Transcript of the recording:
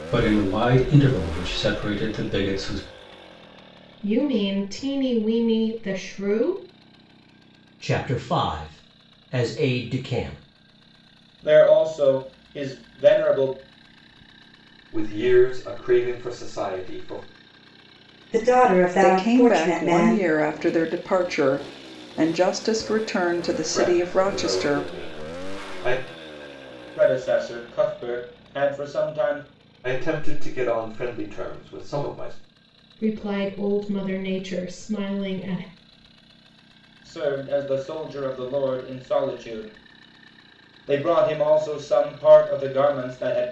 but in a wide interval which separated the bigots whose... You mean Teeny-Weeny the Shrew? Chapter 5. As aide-de-camp. There also is venerable... with years a craving for society. The daughter of that unfortunate man. They came back 1 year after their departure, and Justice returned to the city of Rochester. My predecessor, Cuthbert, had for some time... I attempted to get on friendly terms with some of my... replied Old Mother Nature, smiling at him. Served as the soldier of the Lord in solitude. They brought him also some part of the garments that had...